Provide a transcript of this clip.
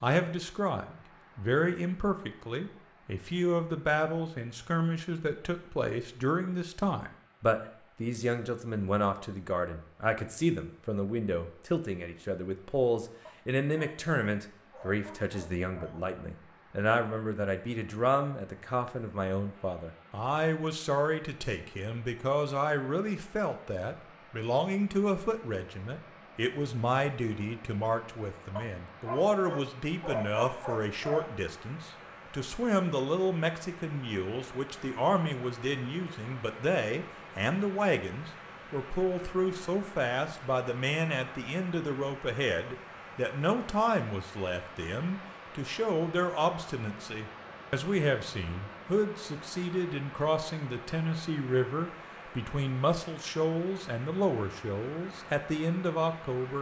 I have described, very imperfectly, a few of the battles and skirmishes that took place during this time. But these young gentlemen went off to the garden. I could see them from the window, tilting at each other with poles in a mimic tournament. Grief touches the young but lightly, and I remember that I beat a drum at the coffin of my own father. I was sorry to take him because I really felt that, belonging to a foot regiment, it was my duty to march with the men. The water was deep enough for a short distance to swim the little Mexican mules which the army was then using, but they and the wagons were pulled through so fast by the men at the end of the rope ahead that no time was left them to show their obstinacy. As we have seen, Hood succeeded in crossing the Tennessee River between Muscle Shoals and the Lower Shoals at the end of October